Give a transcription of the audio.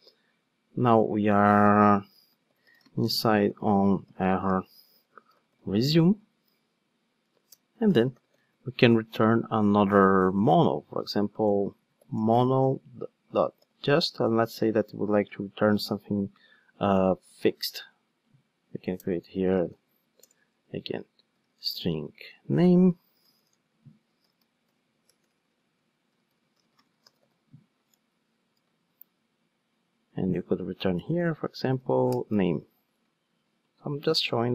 Now we are inside on our resume, and then we can return another mono, for example mono.just, and let's say that we would like to return something fixed. We can create here again string name, and you could return here, for example, name. I'm just showing